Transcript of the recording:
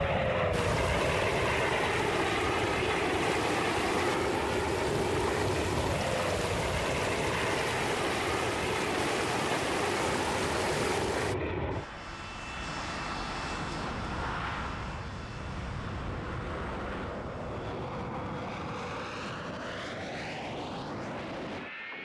(no speech)